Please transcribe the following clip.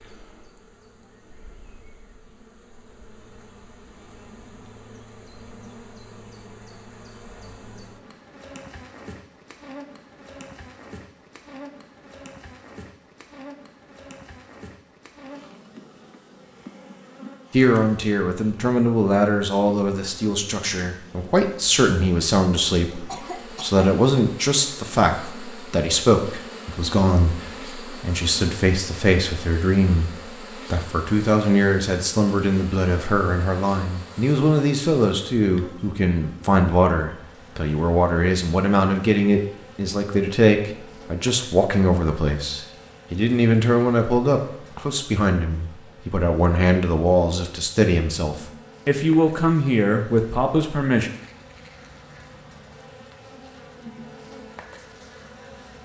Tier on tier, with interminable ladders all over the steel structure. I'm quite certain he was sound asleep, so that it wasn't just the fact that he spoke. It was gone, and she stood face to face with her dream that for 2,000 years had slumbered in the blood of her and her line. And he was one of these fellows, too, who can find water, tell you where water is and what amount of getting it is likely to take by just walking over the place. He didn't even turn when I pulled up, close behind him. He put out one hand to the wall as if to steady himself. If you will come here with Papa's permission.